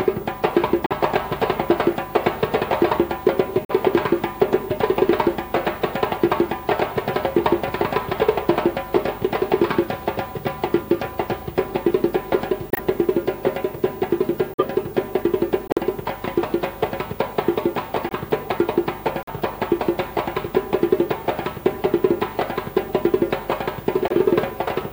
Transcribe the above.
(no speech)